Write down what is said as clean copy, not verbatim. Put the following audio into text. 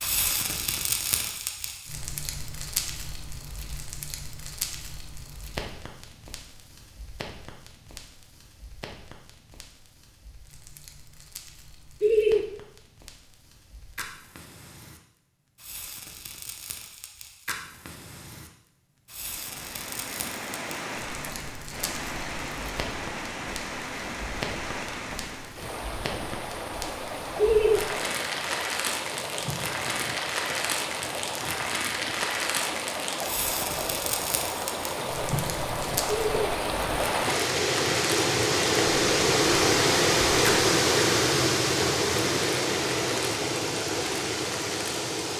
(no speech)